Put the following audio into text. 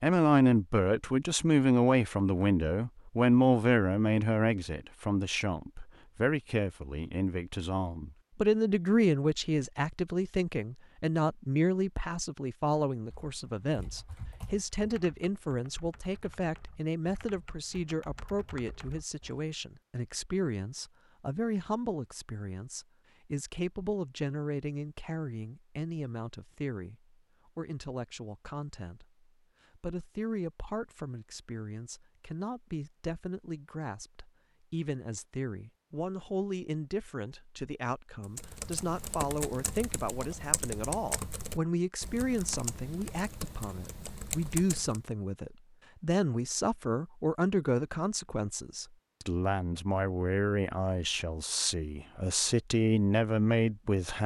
Emmeline and Bert were just moving away from the window when Morlvera made her exit from the shop, very carefully in Victor's arms. But in the degree in which he is actively thinking and not merely passively following the course of events, his tentative inference will take effect in a method of procedure appropriate to his situation. An experience, a very humble experience, is capable of generating and carrying any amount of theory or intellectual content. But a theory apart from an experience cannot be definitely grasped, even as theory. One wholly indifferent to the outcome does not follow or think about what is happening at all. When we experience something, we act upon it. We do something with it. Then we suffer or undergo the consequences. Land my weary eyes shall see, a city never made with